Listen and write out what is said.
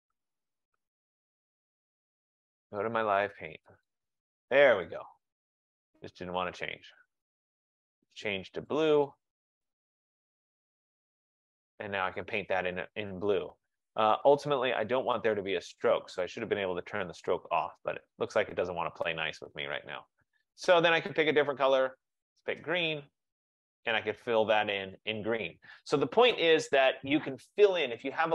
Go to my live paint. There we go. Just didn't want to change. Change to blue. And now I can paint that in blue. Ultimately, I don't want there to be a stroke, so I should have been able to turn the stroke off, but it looks like it doesn't want to play nice with me right now. So then I can pick a different color. Let's pick green, and I can fill that in green. So the point is that you can fill in, if you have